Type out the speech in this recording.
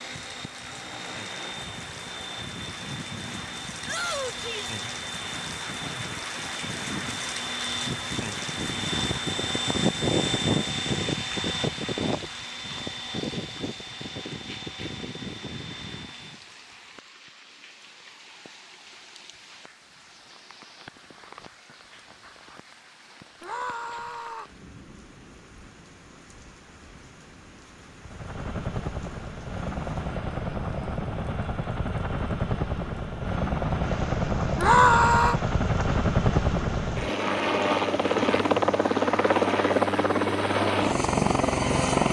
Oh, Jesus!